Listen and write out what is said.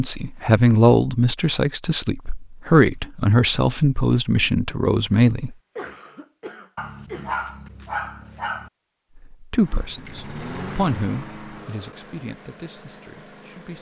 Nancy, having lulled Mr. Sikes to sleep, hurried on her self-imposed mission to Rose Maylie. 2 persons. One whom it is expedient that this history should be